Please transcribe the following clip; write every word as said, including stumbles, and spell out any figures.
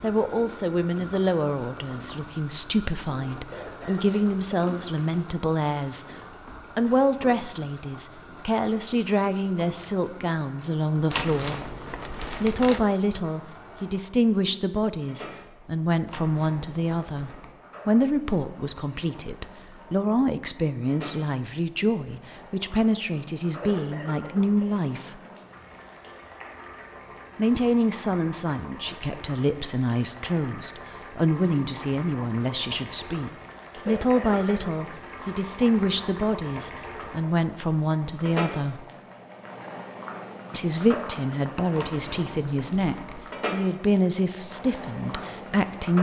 There were also women of the lower orders, looking stupefied and giving themselves lamentable airs, and well-dressed ladies, carelessly dragging their silk gowns along the floor. Little by little, he distinguished the bodies and went from one to the other. When the report was completed, Laurent experienced lively joy, which penetrated his being like new life. Maintaining sullen silence, she kept her lips and eyes closed, unwilling to see anyone lest she should speak. Little by little, he distinguished the bodies and went from one to the other. His victim had burrowed his teeth in his neck. He had been as if stiffened, acting